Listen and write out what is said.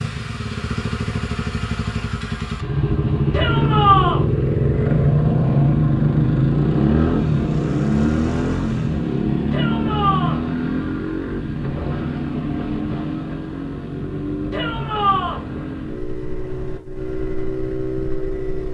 (no speech)